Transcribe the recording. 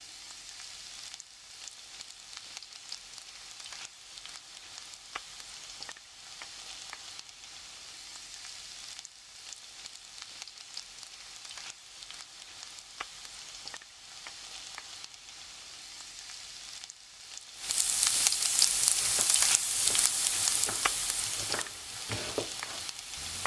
(no speech)